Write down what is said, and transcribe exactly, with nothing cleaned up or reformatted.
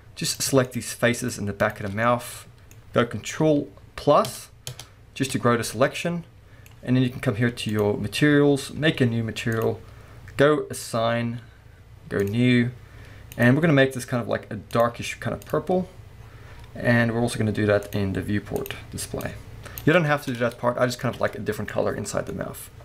Just select these faces in the back of the mouth. Go Control plus, just to grow the selection. And then you can come here to your materials, make a new material, go Assign, go New. And we're gonna make this kind of like a darkish kind of purple. And we're also gonna do that in the viewport display. You don't have to do that part, I just kind of like a different color inside the mouth.